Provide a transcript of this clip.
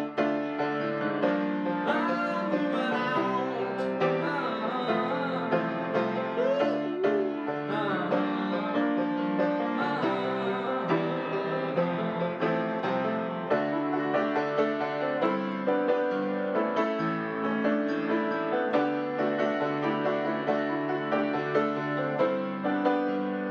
(no speech)